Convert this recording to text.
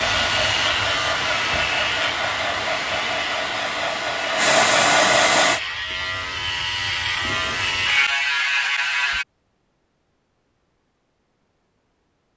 (no speech)